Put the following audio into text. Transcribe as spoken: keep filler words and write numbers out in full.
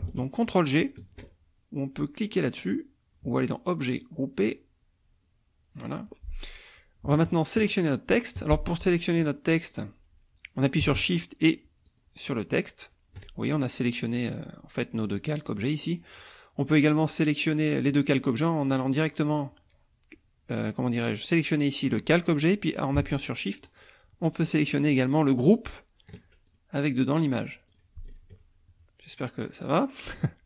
Donc contrôle G, où on peut cliquer là-dessus, ou aller dans Objet, Grouper. Voilà. On va maintenant sélectionner notre texte. Alors pour sélectionner notre texte, on appuie sur Shift et sur le texte. Vous voyez, on a sélectionné euh, en fait nos deux calques objets ici. On peut également sélectionner les deux calques objets en allant directement, euh, comment dirais-je, sélectionner ici le calque objet, puis en appuyant sur Shift, on peut sélectionner également le groupe avec dedans l'image. J'espère que ça va.